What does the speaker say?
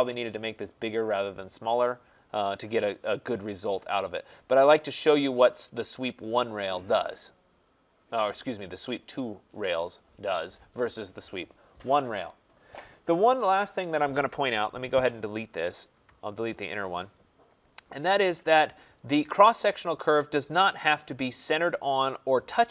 Probably needed to make this bigger rather than smaller to get a good result out of it. But I like to show you what the sweep 1 rail does. Or excuse me, the sweep 2 rails does versus the sweep 1 rail. The one last thing that I'm going to point out, let me go ahead and delete this. I'll delete the inner one. And that is that the cross-sectional curve does not have to be centered on or touch